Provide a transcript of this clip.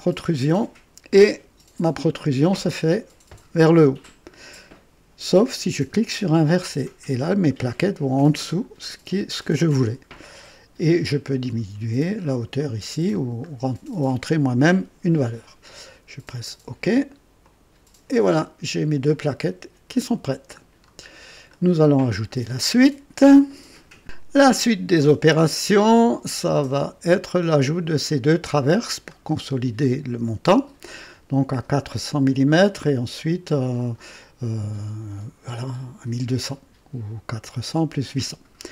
protrusion, et ma protrusion se fait vers le haut. Sauf si je clique sur inverser. Et là, mes plaquettes vont en dessous, ce que je voulais. Et je peux diminuer la hauteur ici, ou rentrer moi-même une valeur. Je presse OK. Et voilà, j'ai mes deux plaquettes qui sont prêtes. Nous allons ajouter la suite. La suite des opérations, ça va être l'ajout de ces deux traverses pour consolider le montant. Donc à 400 mm et ensuite voilà, à 1200 ou 400 plus 800.